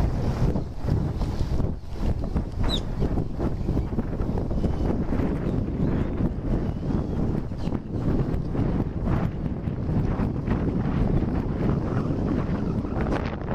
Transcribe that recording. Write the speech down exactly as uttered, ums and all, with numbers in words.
(no speech)